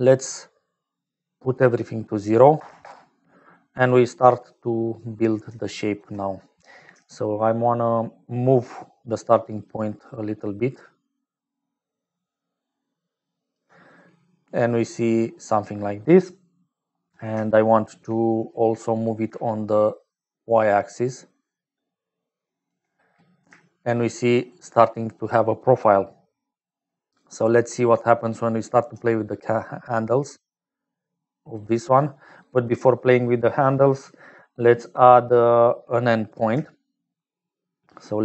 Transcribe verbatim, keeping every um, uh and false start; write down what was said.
let's put everything to zero and we start to build the shape now. So I want to move the starting point a little bit and we see something like this, and I want to also move it on the y-axis and we see starting to have a profile. So let's see what happens when we start to play with the handles of this one. But before playing with the handles, let's add uh, an endpoint. So